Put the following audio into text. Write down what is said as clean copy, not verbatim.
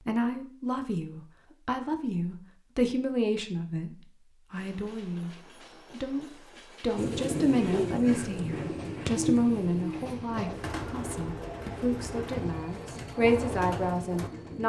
And I love you. I love you. The humiliation of it. I adore you. Don't. Just a minute. Let me stay here. Just a moment in a whole life. Awesome. Luke looked at Max, raised his eyebrows, and